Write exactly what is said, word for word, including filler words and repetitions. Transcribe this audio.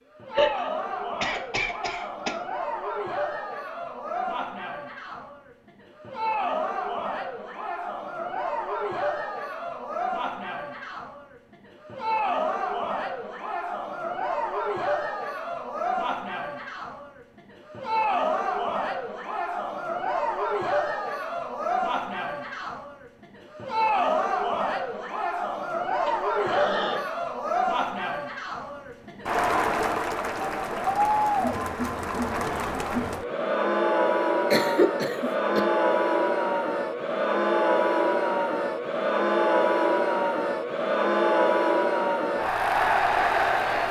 (no speech)